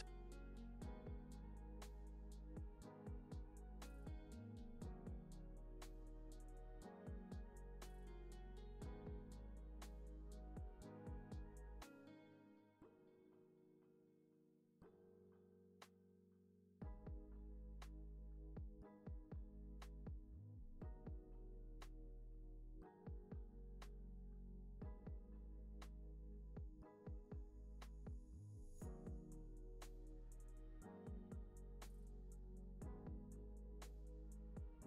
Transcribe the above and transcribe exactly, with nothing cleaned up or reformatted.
(no speech)